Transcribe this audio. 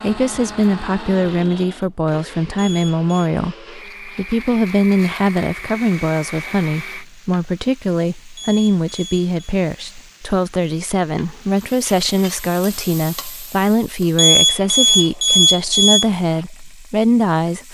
Aigris has been a popular remedy for boils from time immemorial. The people have been in the habit of covering boils with honey, more particularly honey in which a bee had perished. 1237. Retrocession of scarlatina, violent fever, excessive heat, congestion of the head, reddened eyes,